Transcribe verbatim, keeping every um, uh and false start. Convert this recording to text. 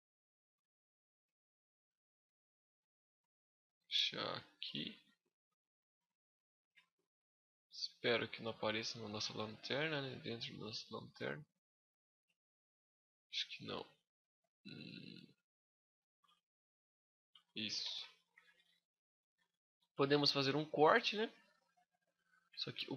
Deixar aqui. Espero que não apareça na nossa lanterna, né? Dentro da nossa lanterna. Acho que não. Hum. Isso. Podemos fazer um corte, né? Só que o